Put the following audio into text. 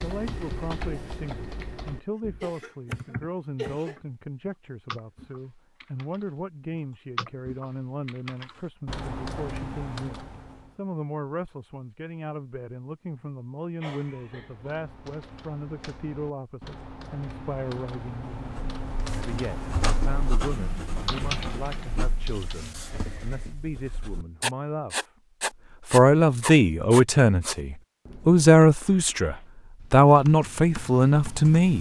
The lights were promptly extinguished. Until they fell asleep, the girls indulged in conjectures about Sue and wondered what games she had carried on in London and at Christmas before she came here. Some of the more restless ones getting out of bed and looking from the mullioned windows at the vast west front of the cathedral opposite and the spire rising over. But yet, I found a woman whom I should like to have children, and let it be this woman whom I love. For I love thee, O Eternity. O Zarathustra, thou art not faithful enough to me.